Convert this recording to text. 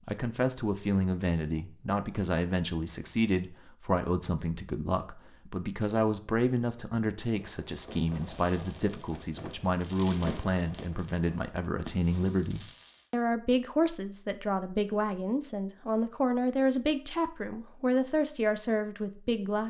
I confessed to a feeling of vanity, not because I eventually succeeded, for I owed something to good luck, but because I was brave enough to undertake such a scheme in spite of the difficulties which might have ruined my plans and prevented my ever attaining liberty. There are big horses that draw the big wagons, and on the corner there is a big tap room where the thirsty are served with big glasses.